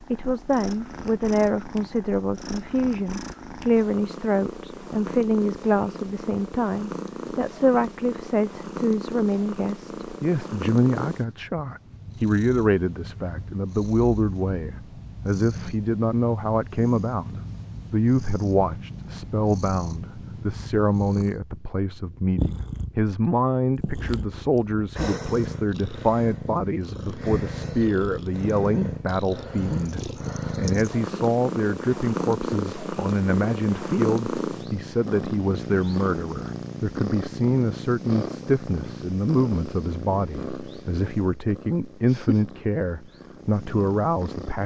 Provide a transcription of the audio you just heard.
It was then, with an air of considerable confusion, clearing his throat and filling his glass at the same time, that Sir Ratcliffe said to his remaining guest: "Yes, Jiminy, I got shot." He reiterated this fact in a bewildered way, as if he did not know how it came about. The youth had watched, spellbound, this ceremony at the place of meeting. His mind pictured the soldiers who would place their defiant bodies before the spear of the yelling battle fiend. And as he saw their dripping corpses on an imagined field, he said that he was their murderer. There could be seen a certain stiffness in the movements of his body, as if he were taking infinite care not to arouse the